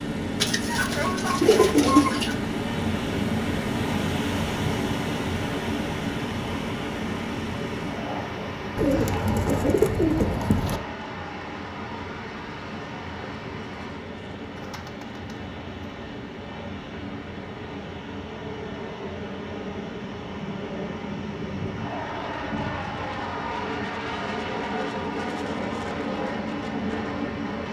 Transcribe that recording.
(no speech)